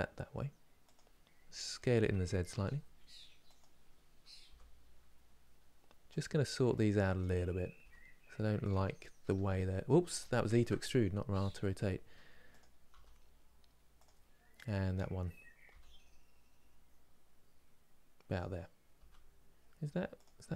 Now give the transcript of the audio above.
that way. Scale it in the Z slightly. Just going to sort these out a little bit. So I don't like the way that... Whoops, that was E to extrude, not R to rotate. And that one. About there. Is that